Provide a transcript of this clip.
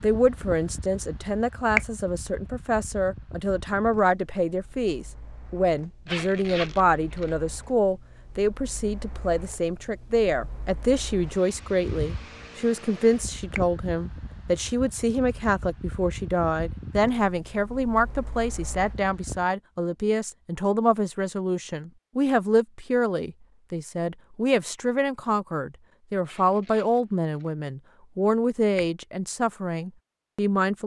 They would, for instance, attend the classes of a certain professor until the time arrived to pay their fees, when, deserting in a body to another school, they would proceed to play the same trick there. At this she rejoiced greatly. She was convinced, she told him, that she would see him a Catholic before she died. Then, having carefully marked the place, he sat down beside Alypius and told them of his resolution. "We have lived purely," they said. "We have striven and conquered." They were followed by old men and women, worn with age and suffering. Be mindful